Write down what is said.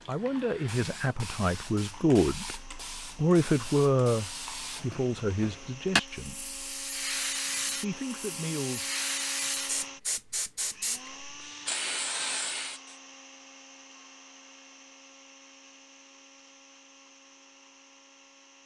I wonder if his appetite was good, or if also his digestion. He thinks that meals